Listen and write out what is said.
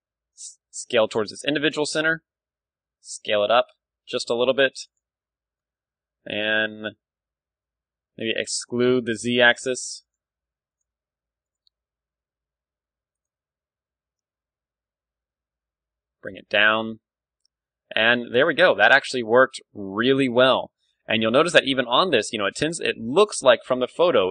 scale towards its individual center, scale it up just a little bit, and maybe exclude the z-axis. Bring it down. And there we go. That actually worked really well. And you'll notice that even on this, it looks like from the photo,